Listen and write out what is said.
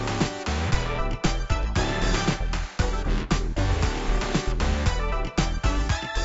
(no speech)